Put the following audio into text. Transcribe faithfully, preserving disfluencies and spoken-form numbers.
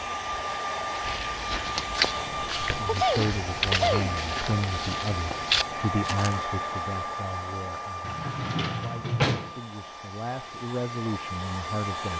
The third of the one hand turning with the other to the arms which the Dark Dawn wore. Try to extinguish the last irresolution in the heart of Darkness.